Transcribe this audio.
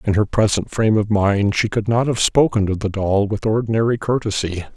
In her present frame of mind, she could not have spoken to the doll with ordinary courtesy.